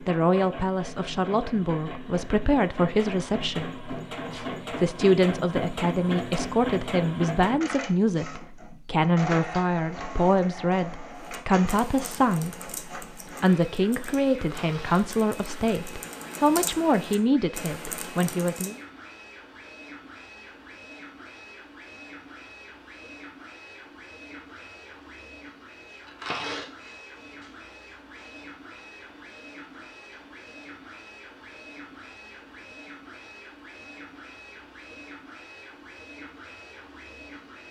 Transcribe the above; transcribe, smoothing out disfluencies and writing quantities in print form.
The royal palace of Charlottenburg was prepared for his reception. The students of the academy escorted him with bands of music. Cannon were fired, poems read, cantatas sung, and the king created him Chancellor of State. How much more he needed it when he was